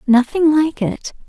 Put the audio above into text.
Nothing like it.